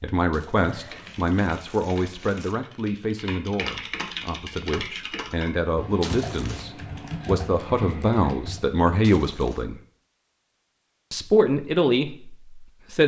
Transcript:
At my request, my mats were always spread directly facing the door, opposite which, and at a little distance, was the hut of boughs that Marheyo was building. "Sport in Italy," said